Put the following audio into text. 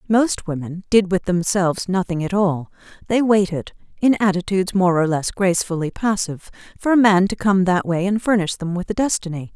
Most women did with themselves nothing at all. They waited, in attitudes more or less gracefully passive, for a man to come that way and furnish them with a destiny.